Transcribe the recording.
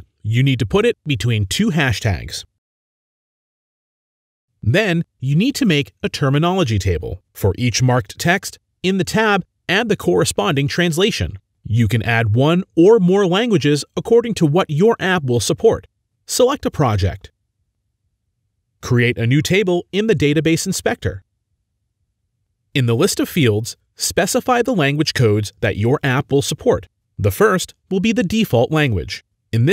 You need to put it between two hashtags. Then, you need to make a terminology table. For each marked text, in the tab, add the corresponding translation. You can add one or more languages according to what your app will support. Select a project. Create a new table in the Database Inspector. In the list of fields, specify the language codes that your app will support. The first will be the default language.